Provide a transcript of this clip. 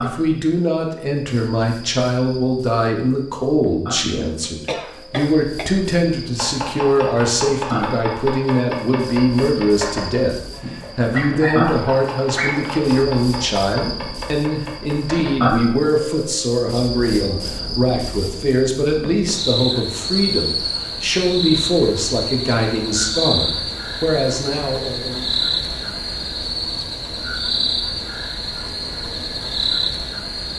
"If we do not enter, my child will die in the cold," she answered. We were too tender to secure our safety by putting that would-be murderess to death. Have you then the heart, husband, to kill your own child? And indeed, we were footsore, hungry, and racked with fears, but at least the hope of freedom shone before us like a guiding star, whereas now...